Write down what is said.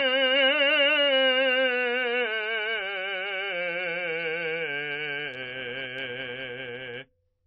(no speech)